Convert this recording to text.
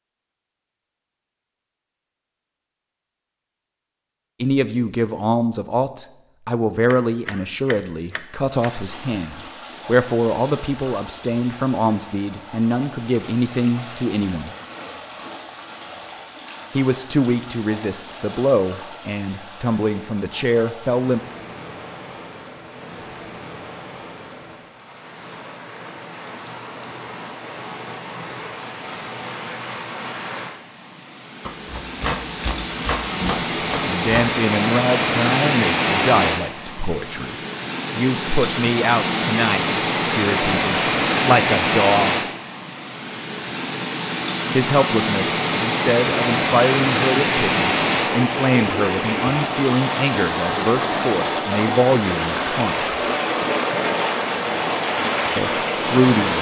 Any of you give alms of aught, I will verily and assuredly cut off his hand. Wherefore all the people abstained from almsdeed, and none could give anything to anyone. He was too weak to resist the blow, and, tumbling from the chair, fell limp. Dancing in ragtime is dialect poetry. You put me out tonight, he repeated, like a dog. His helplessness, instead of inspiring her with pity, inflamed her with an unfeeling anger that burst forth in a volume of taunts. The brooding